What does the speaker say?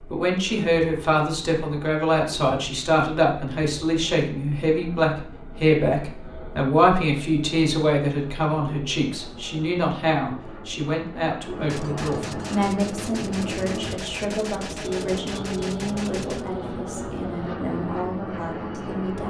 But when she heard her father's step on the gravel outside, she started up and hastily shaking her heavy black hair back and wiping a few tears away that had come on her cheeks, she knew not how, she went out to open the door. Magnificent in the church had shriveled up to the original gleaming little edifice Anna had known all her heart to the